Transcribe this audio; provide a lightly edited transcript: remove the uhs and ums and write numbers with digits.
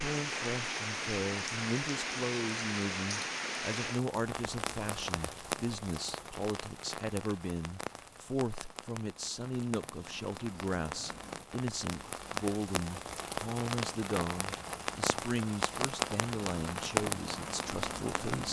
full, fresh, and fair, from winter's clothes emerging, as if no artifice of fashion, business, politics had ever been, forth from its sunny nook of sheltered grass, innocent, golden, calm as the dawn, the spring's first dandelion shows its trustful face.